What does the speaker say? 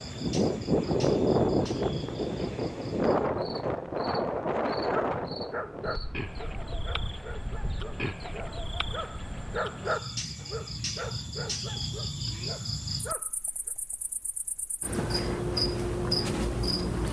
(no speech)